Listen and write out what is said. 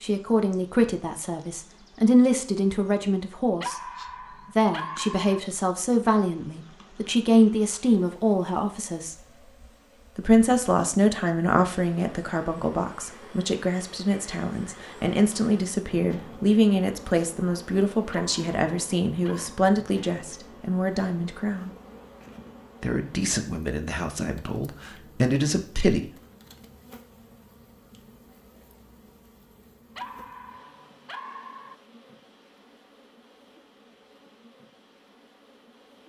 She accordingly quitted that service and enlisted into a regiment of horse. There she behaved herself so valiantly that she gained the esteem of all her officers. The princess lost no time in offering it the carbuncle box, which it grasped in its talons, and instantly disappeared, leaving in its place the most beautiful prince she had ever seen, who was splendidly dressed and wore a diamond crown. There are decent women in the house, I am told, and it is a pity.